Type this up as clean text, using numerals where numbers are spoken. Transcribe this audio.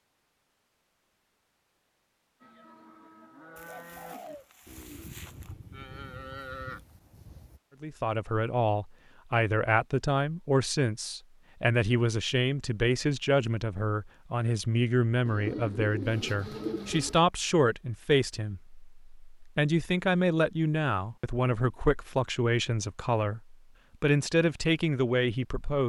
Hardly thought of her at all, either at the time or since, and that he was ashamed to base his judgment of her on his meager memory of their adventure. She stopped short and faced him. "And you think I may let you now?" with one of her quick fluctuations of color. But instead of taking the way he proposed,